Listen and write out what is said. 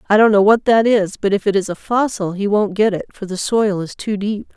I don't know what that is, but if it is a fossil, he won't get it, for the soil is too deep.